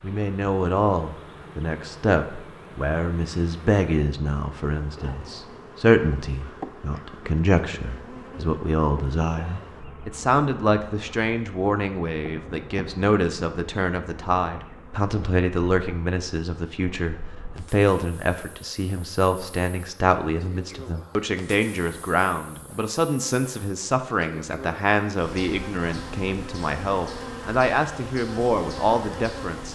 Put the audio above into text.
We may know at all the next step, where Mrs. Begg is now, for instance. Certainty, not conjecture, is what we all desire. It sounded like the strange warning wave that gives notice of the turn of the tide. Contemplated the lurking menaces of the future, and failed in an effort to see himself standing stoutly in the midst of them, approaching dangerous ground. But a sudden sense of his sufferings at the hands of the ignorant came to my help, and I asked to hear more with all the deference